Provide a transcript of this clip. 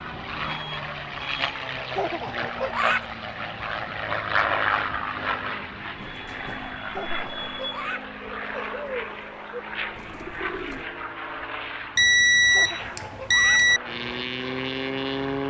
(no speech)